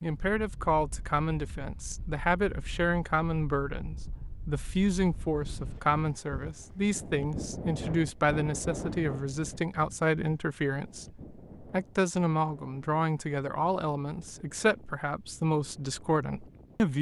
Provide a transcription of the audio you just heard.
The imperative call to common defense, the habit of sharing common burdens, the fusing force of common service, these things, introduced by the necessity of resisting outside interference, act as an amalgam drawing together all elements, except perhaps the most discordant.